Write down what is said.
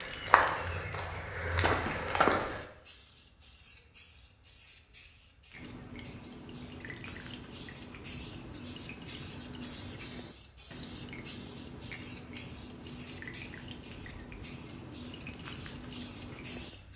(no speech)